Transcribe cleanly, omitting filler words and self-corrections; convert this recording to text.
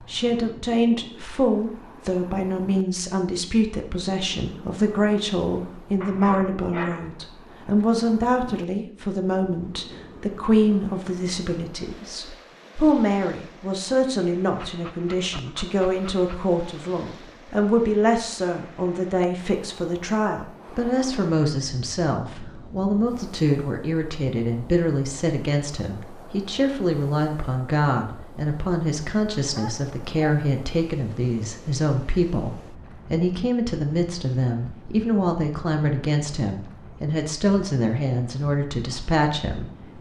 She had obtained full, though by no means undisputed, possession of the Great Hall in the Marylebone Road, and was undoubtedly, for the moment, the queen of the disabilities. Poor Mary was certainly not in a condition to go into a court of law, and would be less so on the day fixed for the trial. But as for Moses himself, while the multitude were irritated and bitterly set against him, he cheerfully relied upon God and upon his consciousness of the care he had taken of these, his own people. And he came into the midst of them, even while they clamored against him, and had stones in their hands in order to dispatch him.